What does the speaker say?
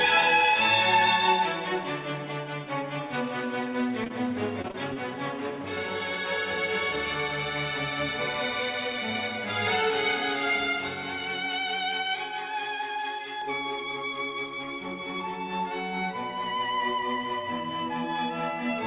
(no speech)